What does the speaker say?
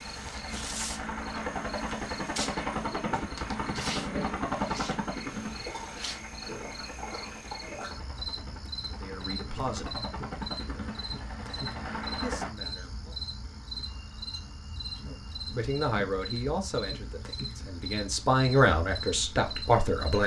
They are redepositing. This matter. Quitting the high road, he also entered the thicket and began spying around after stout Arthur a Bland.